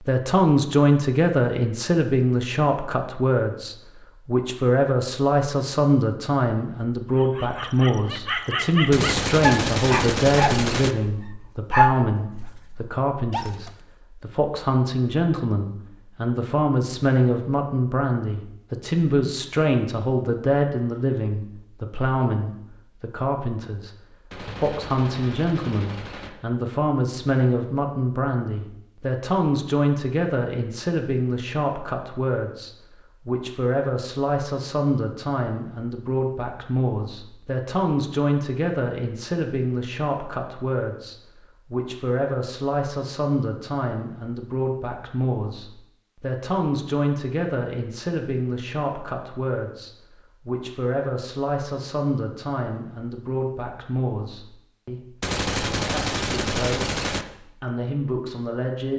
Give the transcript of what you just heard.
Their tongues join together in syllabing the sharp-cut words, which forever slice asunder time and the broad-backed moors. The timbers strain to hold the dead and the living, the ploughmen, the carpenters, the fox-hunting gentlemen, and the farmers smelling of mutton brandy. The timbers strain to hold the dead and the living, the ploughmen, the carpenters, the fox-hunting gentlemen, and the farmers smelling of mutton brandy. Their tongues join together in syllabing the sharp-cut words, which forever slice asunder time and the broad-backed moors. Their tongues join together in syllabing the sharp-cut words, which forever slice asunder time and the broad-backed moors. Their tongues join together in syllabing the sharp-cut words, which forever slice asunder time and the broad-backed moors. And the hymn books on the ledges.